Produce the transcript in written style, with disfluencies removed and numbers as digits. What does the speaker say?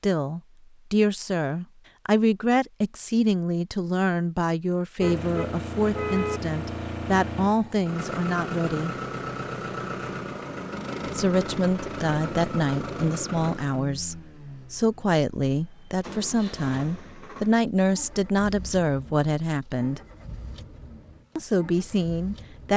STILL: Dear Sir, I regret exceedingly to learn by your favor of 4th instant that all things are not ready. Sir Richmond died that night in the small hours, so quietly that for some time the night nurse did not observe what had happened. Also be seen that